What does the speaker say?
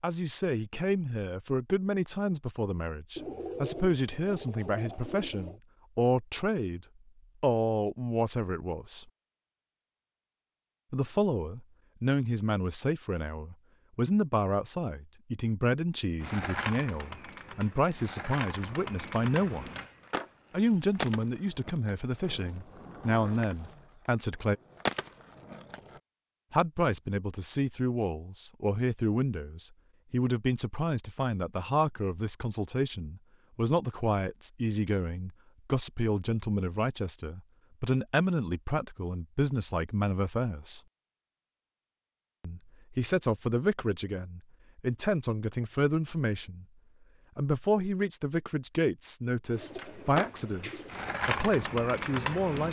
As you say, he came here for a good many times before the marriage. I suppose you'd hear something about his profession, or trade, or whatever it was. The follower, knowing his man was safe for an hour, was in the bar outside, eating bread and cheese and drinking ale, and Bryce's surprise was witnessed by no one. "A young gentleman that used to come here for the fishing, now and then," answered Clay. Had Bryce been able to see through walls, or hear through windows, he would have been surprised to find that the Harker of this consultation was not the quiet, easy-going, gossipy old gentleman of Wrychester, but an eminently practical and business-like man of affairs. He set off for the vicarage again, intent on getting further information, and before he reached the vicarage gates noticed, by accident, a place whereat he was more likely